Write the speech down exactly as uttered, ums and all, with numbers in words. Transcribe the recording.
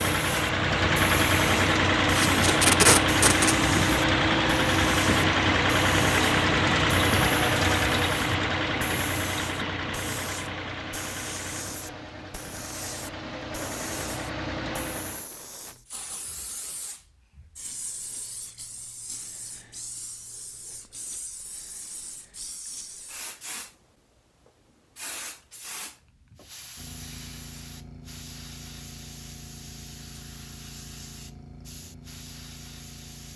(no speech)